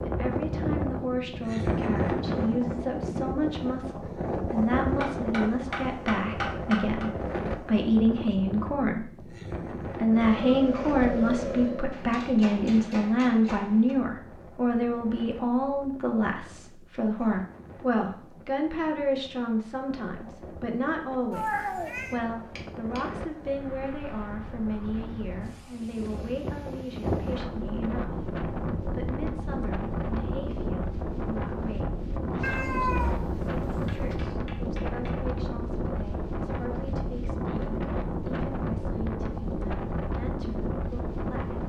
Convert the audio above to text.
Every time the horse draws the carriage, he uses up so much muscle, and that muscle he must get back again by eating hay and corn. And that hay and corn must be put back again into the land by manure, or there will be all the less for the horn. Well, gunpowder is strong sometimes, but not always. Well, the rocks have been where they are for many a year, and they will wait on patiently enough. But midsummer, in the hayfield, will not wait. The truth, which the earthquake shocks away, is hardly to be explained, even by scientific men. Enter the book flag.